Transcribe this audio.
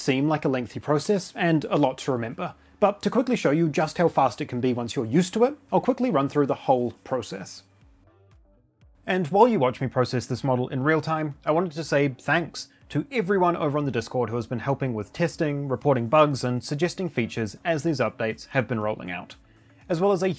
seem like a lengthy process and a lot to remember. But to quickly show you just how fast it can be once you're used to it, I'll quickly run through the whole process. And while you watch me process this model in real time, I wanted to say thanks to everyone over on the Discord who has been helping with testing, reporting bugs, and suggesting features as these updates have been rolling out. As well as a